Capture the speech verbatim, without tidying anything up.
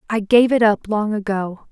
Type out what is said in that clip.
I gave it up long ago.